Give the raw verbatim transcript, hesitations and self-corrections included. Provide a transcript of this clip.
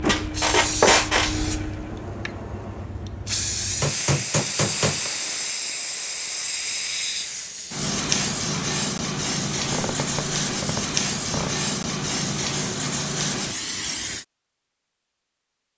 (no speech)